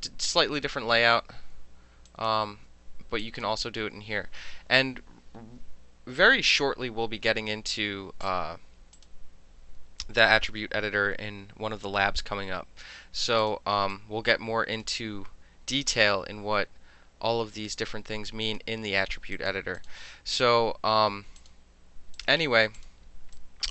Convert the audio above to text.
slightly different layout, but you can also do it in here. And very shortly we'll be getting into the attribute editor in one of the labs coming up. So we'll get more into detail in what all of these different things mean in the attribute editor. So anyway,